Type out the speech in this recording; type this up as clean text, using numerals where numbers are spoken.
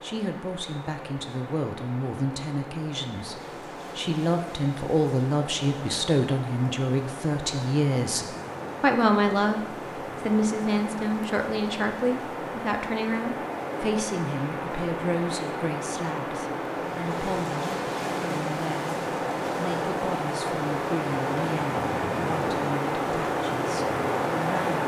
She had brought him back into the world on more than 10 occasions. She loved him for all the love she had bestowed on him during 30 years. "Quite well, my love," said Mrs. Vanstone, shortly and sharply, without turning round. Facing him appeared rows of grey slabs, and upon them, here and there, naked bodies formed green and yellow, white and red patches, and round